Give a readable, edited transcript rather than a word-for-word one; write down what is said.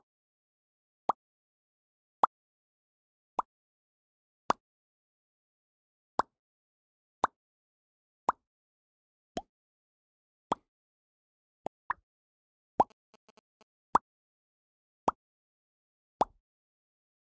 (no speech)